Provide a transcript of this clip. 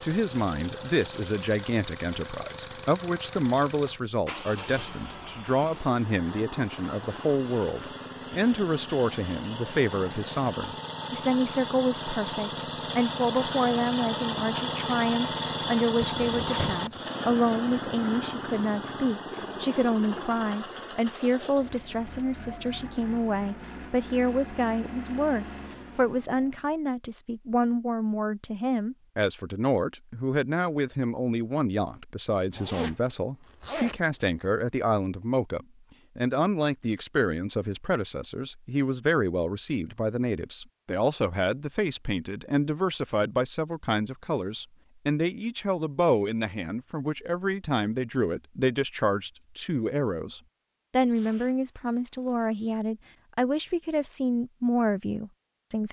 To his mind, this is a gigantic enterprise, of which the marvelous results are destined to draw upon him the attention of the whole world, and to restore to him the favor of his sovereign. The semicircle was perfect, and full before them like an arch of triumph under which they were to pass. Alone with Amy she could not speak, she could only cry, and fearful of distressing her sister she came away. But here with Guy it was worse, for it was unkind not to speak one warm word to him. As for De Noort, who had now with him only one yacht besides his own vessel, he cast anchor at the island of Mocha, and unlike the experience of his predecessors, he was very well received by the natives. They also had the face painted and diversified by several kinds of colors, and they each held a bow in the hand from which every time they drew it they discharged 2 arrows. Then, remembering his promise to Laura, he added, "I wish we could have seen more of you."